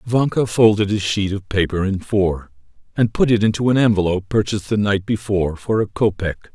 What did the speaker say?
Vanka folded a sheet of paper in 4 and put it into an envelope purchased the night before for a kopeck.